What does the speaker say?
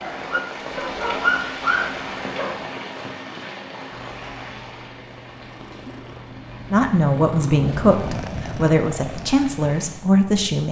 Not know what was being cooked, whether it was at the Chancellor's or at the shoemaker's.